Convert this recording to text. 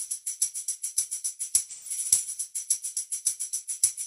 (no speech)